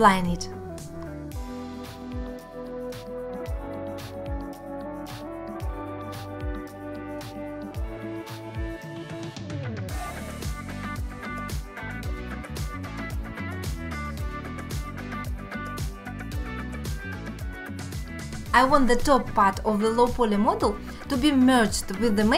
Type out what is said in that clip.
planet. I want the top part of the low poly model to be merged with the